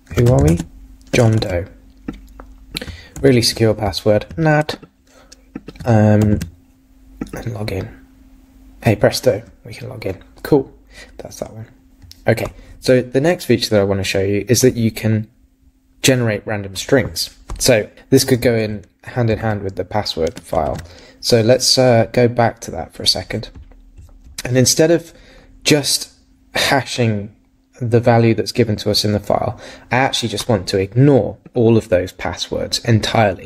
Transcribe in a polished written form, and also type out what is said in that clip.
Who are we? John Doe. Really secure password. NAD. And log in. Hey presto, we can log in. Cool. That's that one. Okay, so the next feature that I want to show you is that you can generate random strings. So this could go in hand with the password file. So let's go back to that for a second. And instead of just hashing the value that's given to us in the file, I actually just want to ignore all of those passwords entirely.